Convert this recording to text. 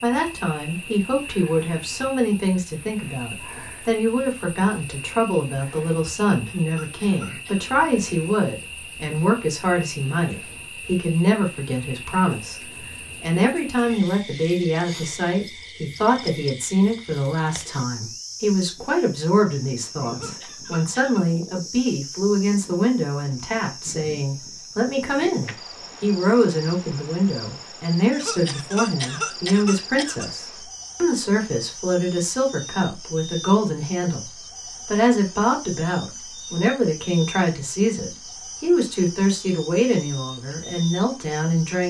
By that time, he hoped he would have so many things to think about that he would have forgotten to trouble about the little son who never came. But try as he would, and work as hard as he might, he could never forget his promise. And every time he let the baby out of his sight, he thought that he had seen it for the last time. He was quite absorbed in these thoughts, when suddenly a bee flew against the window and tapped, saying, "Let me come in." He rose and opened the window, and there stood before him the youngest princess. On the surface floated a silver cup with a golden handle, but as it bobbed about, whenever the king tried to seize it, he was too thirsty to wait any longer and knelt down and drank